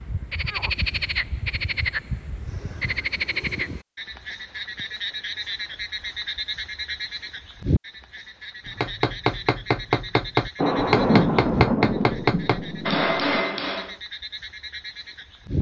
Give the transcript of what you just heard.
(no speech)